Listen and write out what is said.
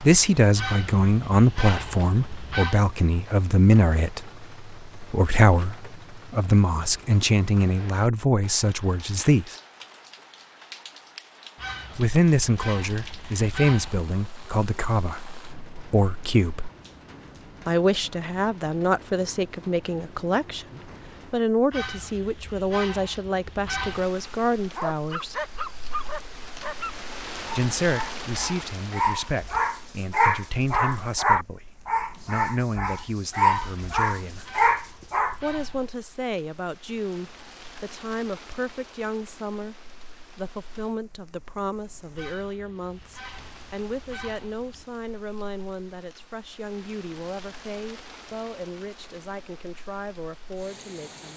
This he does by going on the platform or balcony of the minaret or tower of the mosque and chanting in a loud voice such words as these. Within this enclosure is a famous building called the Kaaba, or cube. I wish to have them not for the sake of making a collection, but in order to see which were the ones I should like best to grow as garden flowers. Genseric received him with respect and entertained him hospitably, not knowing that he was the Emperor Majorian. What is one to say about June, the time of perfect young summer, the fulfillment of the promise of the earlier months, and with as yet no sign to remind one that its fresh young beauty will ever fade, so enriched as I can contrive or afford to make them.